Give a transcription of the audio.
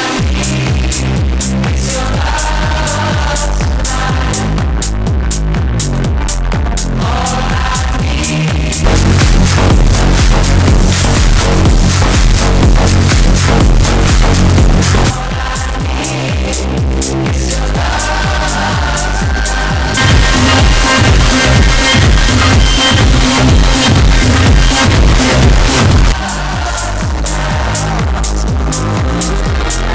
(no speech)